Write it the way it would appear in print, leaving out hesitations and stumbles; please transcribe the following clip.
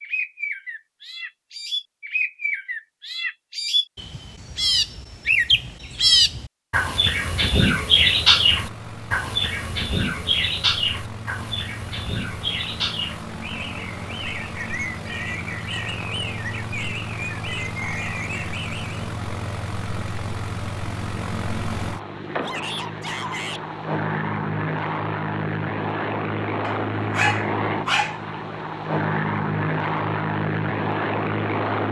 (no speech)